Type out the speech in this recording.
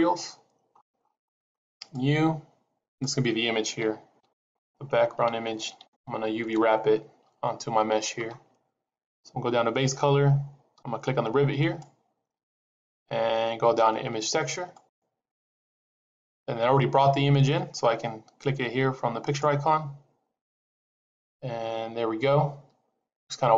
new. This is going to be the image here, the background image. I'm going to UV wrap it onto my mesh here. So I'm going to go down to base color. I'm going to click on the rivet here and go down to image texture. And I already brought the image in, so I can click it here from the picture icon. And there we go. Just kind of